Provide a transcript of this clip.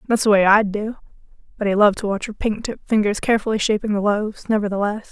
That's the way I'd do. But he loved to watch her pink-tipped fingers carefully shaping the loaves, nevertheless.